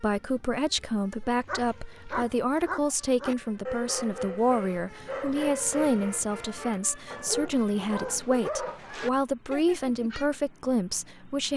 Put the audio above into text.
by Cooper Edgecombe, backed up by the articles taken from the person of the warrior whom he had slain in self-defense, certainly had its weight, while the brief and imperfect glimpse which he